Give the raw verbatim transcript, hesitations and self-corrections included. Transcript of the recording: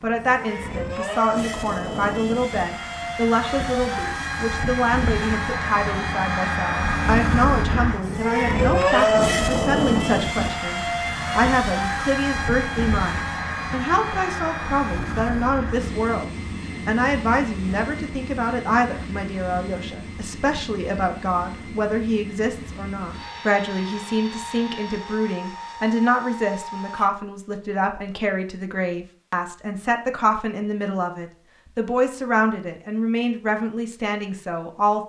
But at that instant he saw in the corner, by the little bed, the luscious little goose, which the landlady had put tidily side by side. I acknowledge humbly that I have no faculty for settling such questions. I have a Euclidean earthly mind, and how could I solve problems that are not of this world? And I advise you never to think about it either, my dear Alyosha, especially about God, whether he exists or not. Gradually he seemed to sink into brooding, and did not resist when the coffin was lifted up and carried to the grave. Asked and set the coffin in the middle of it. The boys surrounded it, and remained reverently standing so all